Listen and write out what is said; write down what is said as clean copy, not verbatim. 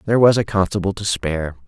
There was a constable to spare.